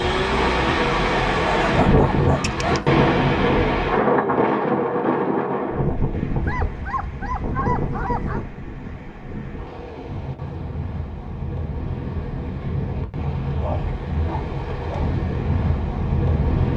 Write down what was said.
(no speech)